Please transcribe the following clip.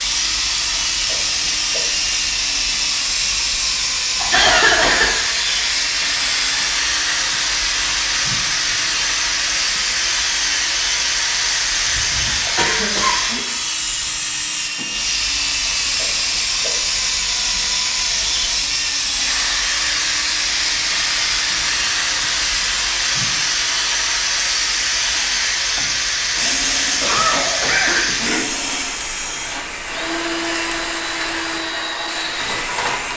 (no speech)